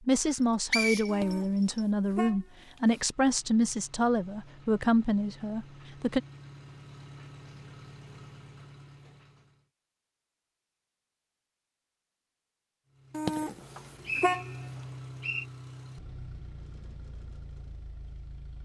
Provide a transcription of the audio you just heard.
Mrs. Moss hurried away with her into another room, and expressed to Mrs. Tulliver, who accompanied her, the